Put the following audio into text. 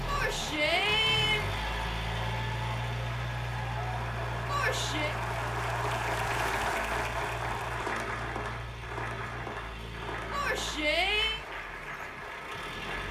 Oh shit! Oh shit! Oh shit!